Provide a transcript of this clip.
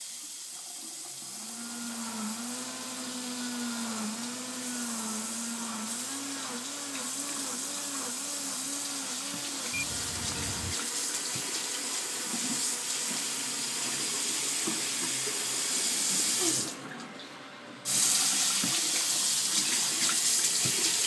(no speech)